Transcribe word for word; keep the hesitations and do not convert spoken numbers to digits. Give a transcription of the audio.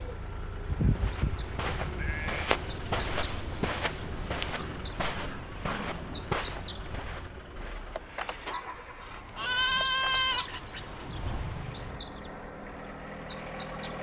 (no speech)